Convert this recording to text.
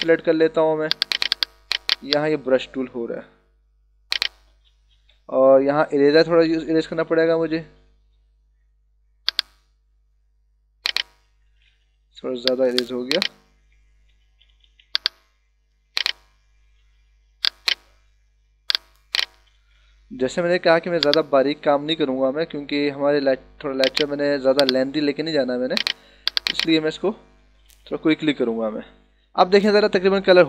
Select कर लेता हूँ मैं। यहाँ ये ब्रश टूल हो रहा है और यहाँ इरेजर थोड़ा इरेज करना पड़ेगा मुझे, थोड़ा ज़्यादा इरेज हो गया। जैसे मैंने कहा कि मैं ज़्यादा बारीक काम नहीं करूँगा मैं, क्योंकि हमारे थोड़ा लेक्चर मैंने ज़्यादा लेंथी लेके नहीं जाना मैंने, इसलिए मैं इसको थोड़ा क्विकली करूँगा मैं। अब देखें ज़रा तकरीबन कलर